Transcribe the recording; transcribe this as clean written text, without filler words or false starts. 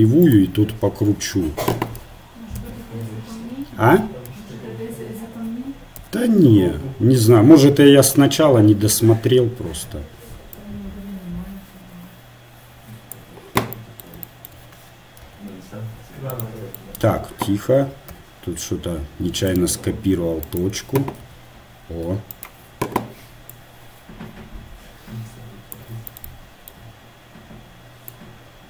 И тут покручу. А? Да не знаю. Может, я сначала не досмотрел просто. Так, тихо. Тут что-то нечаянно скопировал точку. О.